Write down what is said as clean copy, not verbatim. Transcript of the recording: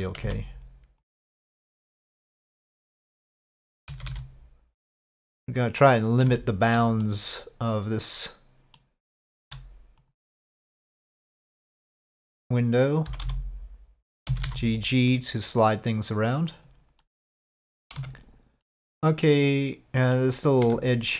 okay. I'm going to try and limit the bounds of this window. GG to slide things around. Okay, this little edge